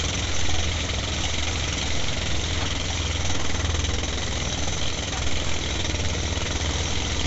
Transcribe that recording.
(no speech)